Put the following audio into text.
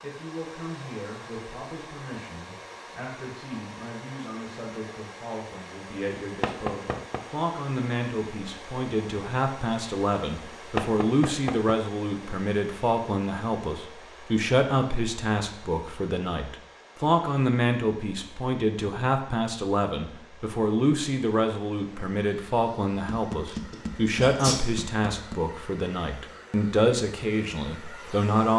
If you will come here with Papa's permission, after tea, my views on the subject of politics will be at your disposal. The clock on the mantelpiece pointed to 11:30 before Lucy the Resolute permitted Falkland the Helpless to shut up his task book for the night. Clock on the mantelpiece pointed to 11:30 before Lucy the Resolute permitted Falkland the Helpless to shut up his task book for the night, and does occasionally, though not often.